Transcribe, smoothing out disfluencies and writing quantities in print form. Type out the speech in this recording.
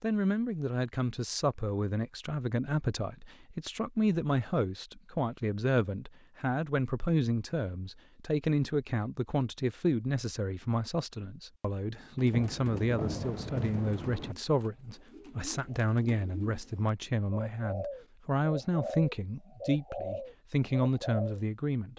Then, remembering that I had come to supper with an extravagant appetite, it struck me that my host, quietly observant, had, when proposing terms, taken into account the quantity of food necessary for my sustenance. Followed, leaving some of the others still studying those wretched sovereigns, I sat down again and rested my chin on my hand, for I was now thinking, deeply thinking on the terms of the agreement.